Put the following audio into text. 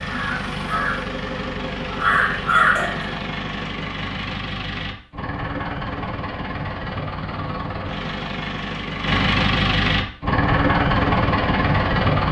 (no speech)